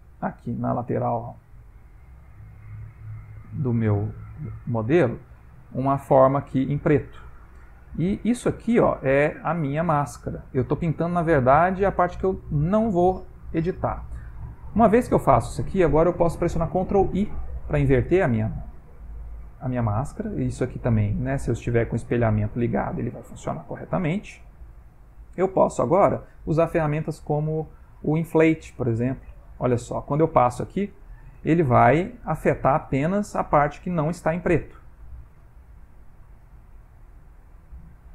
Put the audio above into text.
aqui na lateral do meu modelo, uma forma aqui em preto. E isso aqui, ó, é a minha máscara. Eu estou pintando, na verdade, a parte que eu não vou editar. Uma vez que eu faço isso aqui, agora eu posso pressionar Ctrl I para inverter a minha máscara. Isso aqui também, né, se eu estiver com o espelhamento ligado, ele vai funcionar corretamente. Eu posso agora usar ferramentas como o Inflate, por exemplo. Olha só, quando eu passo aqui, ele vai afetar apenas a parte que não está em preto.